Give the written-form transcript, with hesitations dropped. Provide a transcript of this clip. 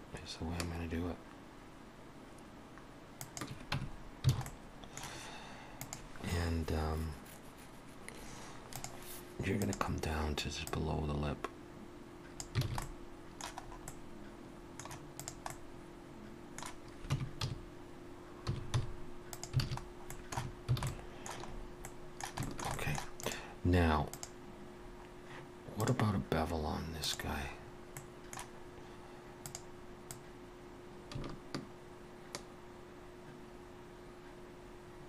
That's the way I'm going to do it. And you're going to come down to just below the lip. Okay. Now, what about a bevel on this guy?